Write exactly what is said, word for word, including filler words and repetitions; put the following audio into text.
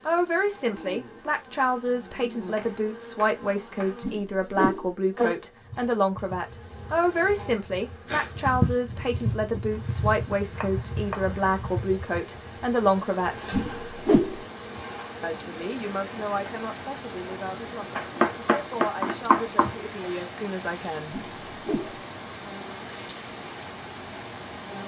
Oh, very simply. Black trousers, patent leather boots, white waistcoat, either a black or blue coat, and a long cravat. Oh, very simply. Black trousers, patent leather boots, white waistcoat, either a black or blue coat, and a long cravat. As for me, you must know I cannot possibly live out of London. Therefore, I shall return to Italy as soon as I can.